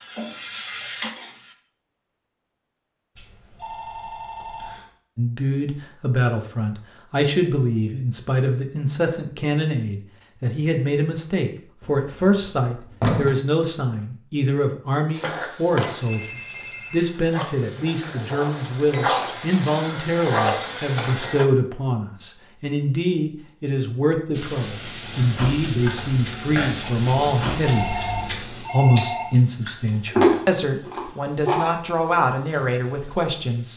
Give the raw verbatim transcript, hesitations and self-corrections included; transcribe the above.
Endued a battlefront, I should believe, in spite of the incessant cannonade, that he had made a mistake, for at first sight there is no sign either of army or of soldier. This benefit at least the Germans will involuntarily have bestowed upon us, and indeed it is worth the trouble. Indeed they seem free from all headaches, almost insubstantial. Desert, one does not draw out a narrator with questions.